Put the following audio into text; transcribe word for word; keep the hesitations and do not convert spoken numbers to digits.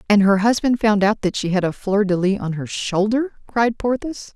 "And her husband found out that she had a fleur-de-lis on her shoulder?" cried Porthos.